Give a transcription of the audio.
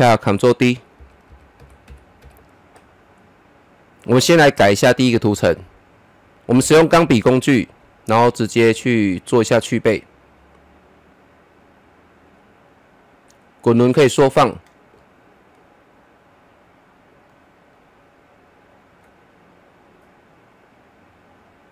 下 Ctrl D， 我们先来改一下第一个图层。我们使用钢笔工具，然后直接去做一下去背。滚轮可以缩放。